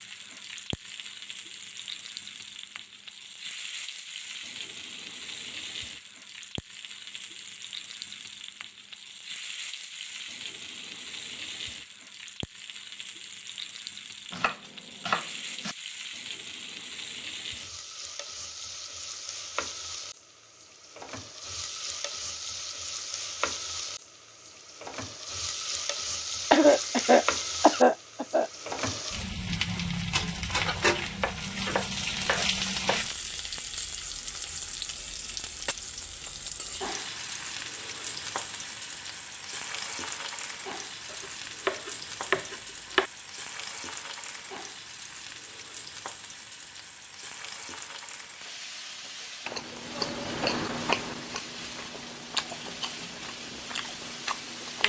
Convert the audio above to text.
(no speech)